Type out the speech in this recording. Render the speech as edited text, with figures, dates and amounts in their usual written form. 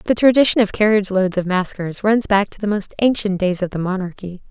The tradition of carriage loads of maskers runs back to the most ancient days of the monarchy.